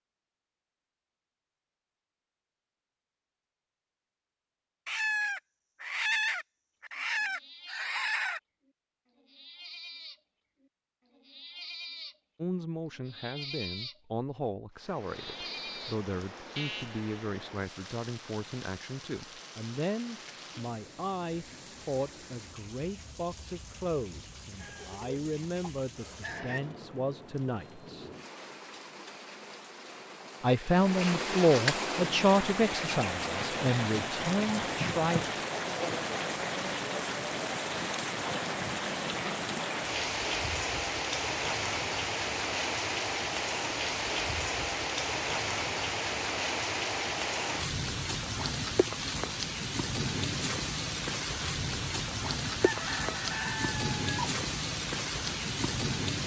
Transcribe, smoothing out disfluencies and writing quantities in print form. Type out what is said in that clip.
Moon's motion has been, on the whole, accelerated, though there seems to be a very slight retarding force in action too. And then my eye caught a great box of clothes, and I remembered that the dance was tonight. I found on the floor a chart of exercises and returned to try them.